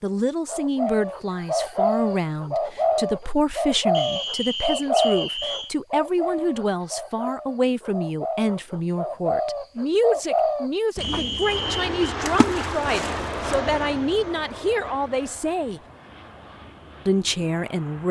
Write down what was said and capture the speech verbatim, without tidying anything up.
The little singing bird flies far around, to the poor fisherman, to the peasant's roof, to everyone who dwells far away from you and from your court. Music! Music! The great Chinese drum, he cried, so that I need not hear all they say. And chair and